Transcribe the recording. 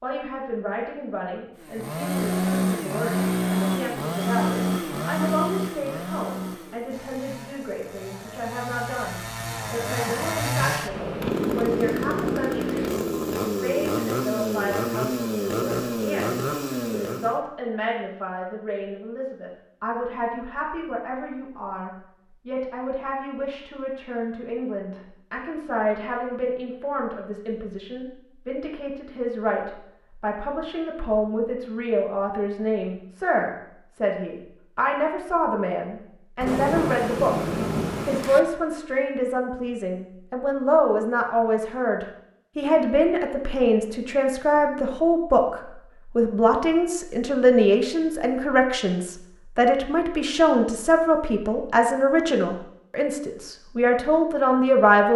While you have been riding and running, and singing and learning, and dancing about it, I have always stayed at home, and intended to do great things which I have not done. But my little is fashionable, for a near half a century, raise and vilify the house of Stuart, and exalt and magnify the reign of Elizabeth. I would have you happy wherever you are, yet I would have you wish to return to England. Akenside, having been informed of this imposition, vindicated his right by publishing the poem with its real author's name. "Sir," said he, "I never saw the man, and never read the book. His voice when strained is unpleasing, and when low is not always heard. He had been at the pains to transcribe the whole book, with blottings, interlineations, and corrections, that it might be shown to several people as an original. For instance, we are told that on the arrival